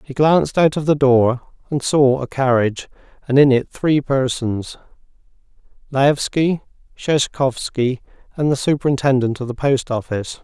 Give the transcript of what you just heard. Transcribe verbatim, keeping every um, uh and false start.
He glanced out of the door and saw a carriage, and in it three persons: Laevsky, Sheshkovsky, and the superintendent of the post office.